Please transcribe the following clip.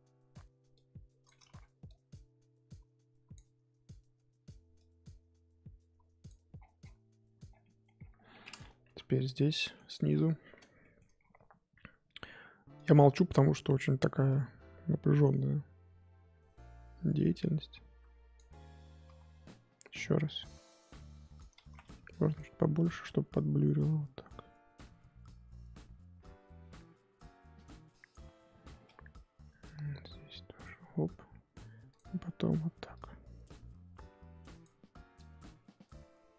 Теперь здесь, снизу. Я молчу, потому что очень такая напряженная деятельность. Еще раз. Можно чуть побольше, чтобы подблюрило. Вот так. Здесь тоже. Оп. И потом вот так.